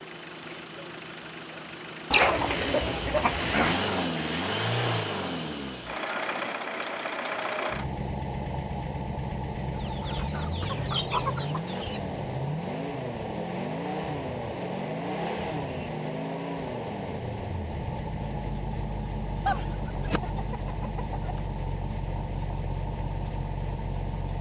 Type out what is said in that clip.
(no speech)